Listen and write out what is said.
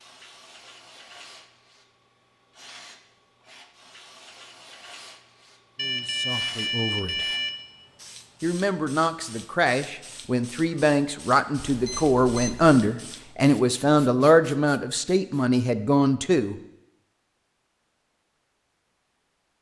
Softly over it. You remember Knox the crash when 3 banks rotten to the core went under, and it was found a large amount of state money had gone too.